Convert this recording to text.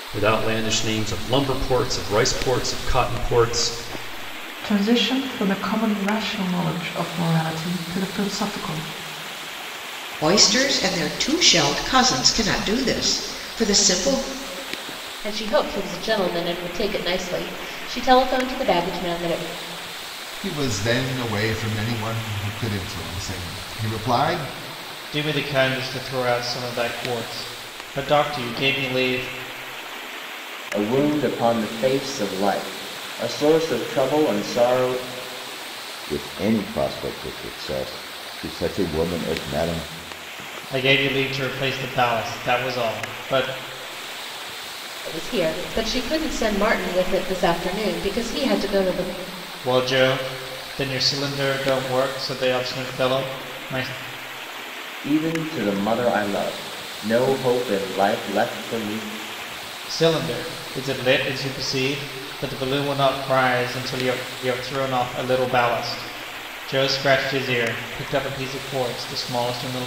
with outlandish names of lumber ports, of rice ports, of cotton ports. Transition from the common rational knowledge of morality to the philosophical. Oysters and their two-shelled cousins cannot do this, for the simple... And she hoped he was a gentleman and would take it nicely. She telephoned to the baggage man that he was then away from anyone who could influence him. He replied, "Do me the kindness to throw out some of that quartz. But doctor, you gave me leave." A wound upon the face of life, a source of trouble and sorrow. With any prospect of success to such a woman as Madame. I gave you leave to replace the palace, that was all. But... It was here, but she couldn't send Martin with it this afternoon because he had to go to the... Well, Joe, then your cylinder don't work, said the obstinate fellow. Even to the mother I love, no hope in life left for me. Cylinder, is it lit as you perceive? But the balloon will not rise until you have thrown off a little ballast. Joe scratched his ear, picked up a piece of quartz, the smallest in the